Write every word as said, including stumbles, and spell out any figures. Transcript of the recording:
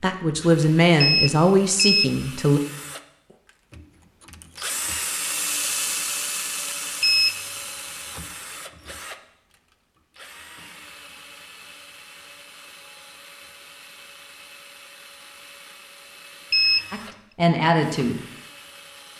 That which lives in man is always seeking to live. And attitude.